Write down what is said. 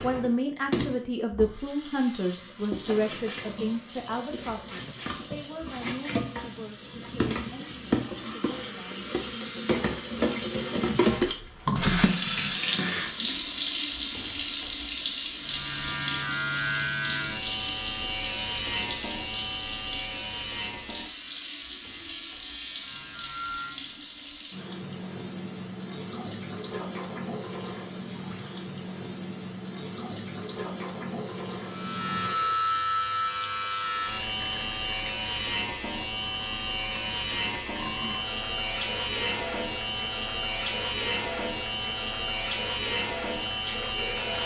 While the main activity of the plume hunters was directed against the albatrosses, they were by no means averse to killing anything in the borderland between the male and female sexes.